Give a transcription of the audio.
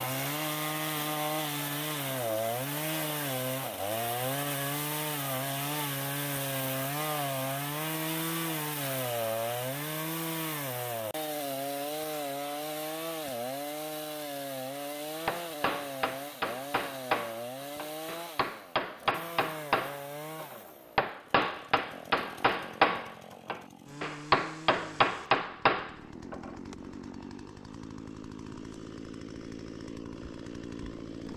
(no speech)